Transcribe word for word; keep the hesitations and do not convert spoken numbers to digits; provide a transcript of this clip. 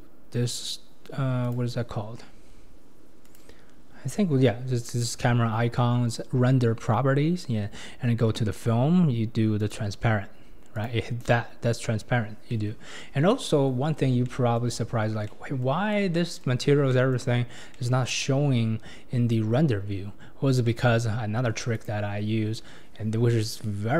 this uh, what is that called? I think, yeah, this, this camera icons, render properties, yeah, and then go to the film, you do the transparent, right? You hit that, that's transparent, you do. And also one thing you probably surprised, like, wait, why this materials, everything is not showing in the render view? Was it because another trick that I use, and which is very